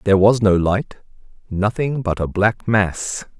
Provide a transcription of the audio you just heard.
There was no light, nothing but a black mass.